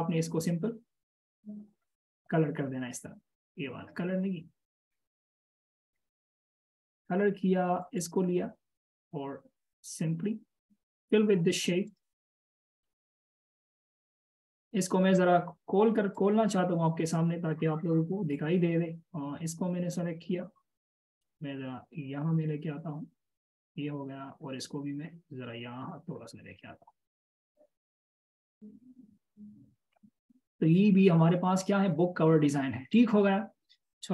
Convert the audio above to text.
आपने इसको simple colour कर देना इस तरह, ये वाला कलर नहीं, कलर किया, इसको लिया और simply fill with this shape. इसको मैं जरा खोलना चाहता हूँ आपके सामने ताकि आप लोगों को दिखाई दे दे। इसको मैंने सेलेक्ट किया, मैं जरा यहाँ में लेके आता हूँ, ये हो गया, और इसको भी मैं जरा यहाँ थोड़ा सा लेके आता हूँ। तो ये भी हमारे पास क्या है, बुक कवर डिजाइन है। ठीक हो गया।